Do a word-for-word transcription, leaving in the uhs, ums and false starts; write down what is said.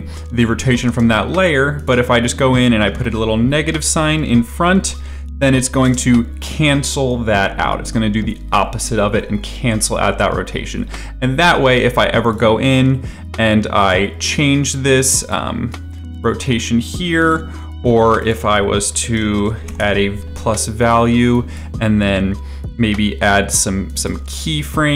the rotation from that layer, but if I just go in and I put a little negative sign in front, then it's going to cancel that out. It's gonna do the opposite of it and cancel out that rotation. And that way, if I ever go in and I change this um, rotation here, or if I was to add a plus value and then maybe add some, some keyframes,